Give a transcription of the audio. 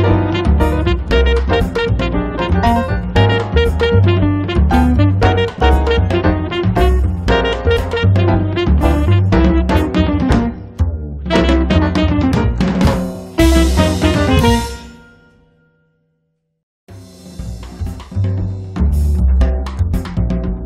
(no speech)